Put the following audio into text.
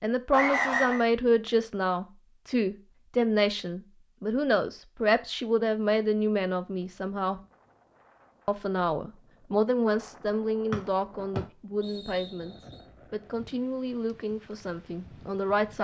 And the promises I made her just now, too. Damnation! But who knows? Perhaps she would have made a new man of me, somehow. Half an hour. More than once stumbling in the dark on the wooden pavement, but continually looking for something. On the right side